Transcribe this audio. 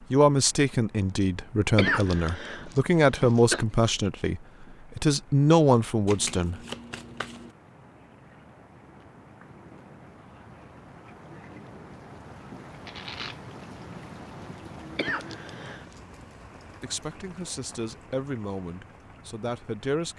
"You are mistaken indeed," returned Eleanor, looking at her most compassionately. "It is no one from Woodston." Expecting her sisters every moment, so that her dearest